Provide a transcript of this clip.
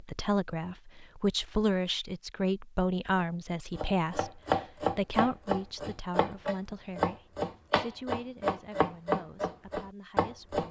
the telegraph, which flourished its great bony arms as he passed, the Count reached the tower of Montelheri, situated, as everyone knows, upon the highest point